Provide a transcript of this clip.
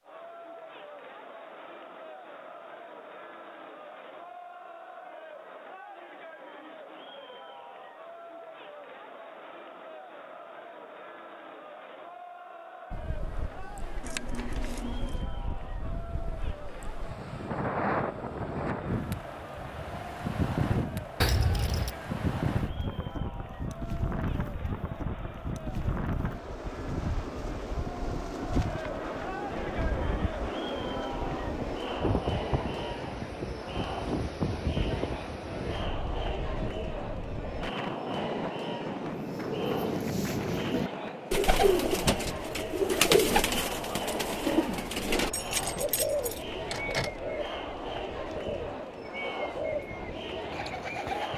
(no speech)